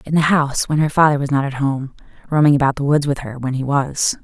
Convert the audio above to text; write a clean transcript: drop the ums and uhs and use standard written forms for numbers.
in the house when her father was not at home, roaming about the woods with her when he was.